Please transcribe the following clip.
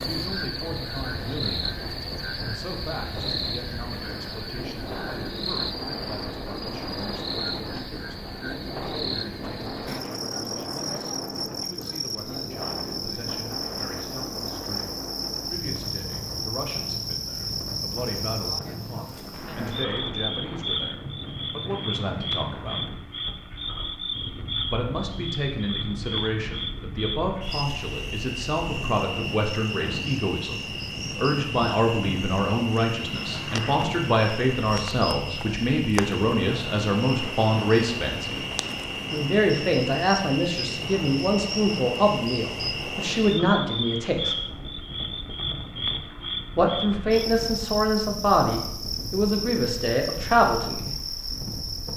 He's only 45 million, and so fast that the economic exploitation of the light of Earth left its practitioners you would see the Western giant in possession of a very stealthy string. Previous day, the Russians had been there, a bloody battle had been fought, and today the Japanese were there. But what was that to talk about? But it must be taken into consideration that the above postulate is itself a product of Western race egoism, urged by our belief in our own righteousness, and fostered by a faith in ourselves which may be as erroneous as our most fond race fancy. In very faith, I asked my mistress to give me one spoonful of the meal, but she would not give me a taste. What through faintness and soreness of body, it was a grievous day of travel to me.